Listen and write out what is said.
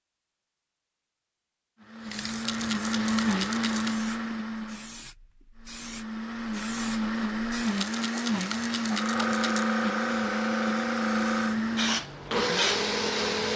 (no speech)